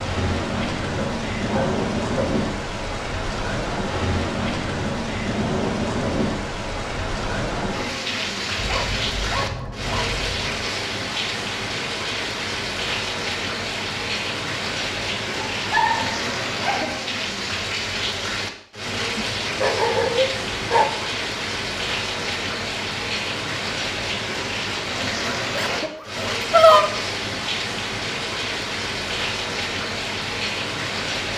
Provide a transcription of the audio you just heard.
(no speech)